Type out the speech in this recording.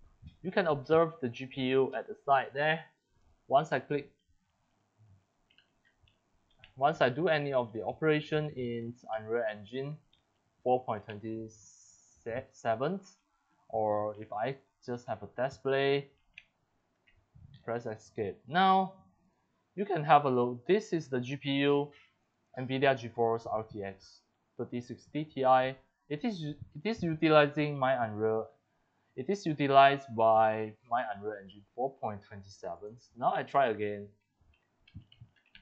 You can observe the GPU at the side there. Once I do any of the operation in Unreal Engine 4.27, or if I just have a test play, press escape. Now you can have a look. This is the GPU, NVIDIA GeForce RTX 3060 Ti. It is utilizing my Unreal. It is utilized by my Unreal Engine 4.27. Now I try again.